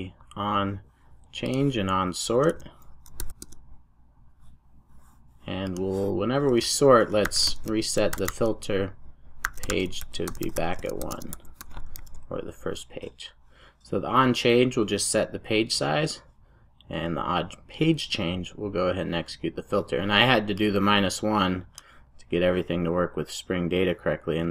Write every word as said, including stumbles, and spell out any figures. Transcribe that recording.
on change and on sort. And we'll, whenever we sort, let's reset the filter page to be back at one, or the first page. So the on change will just set the page size, and the odd page change will go ahead and execute the filter. And I had to do the minus one to get everything to work with Spring Data correctly. And